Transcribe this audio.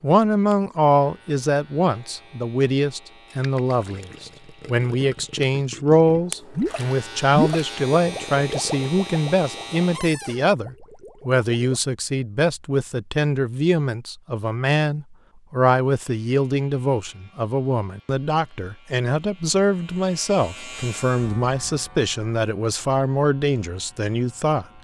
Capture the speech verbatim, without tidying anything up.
One among all is at once the wittiest and the loveliest. When we exchanged roles, and with childish delight try to see who can best imitate the other, whether you succeed best with the tender vehemence of a man, or I with the yielding devotion of a woman. The doctor, and had observed myself, confirmed my suspicion that it was far more dangerous than you thought.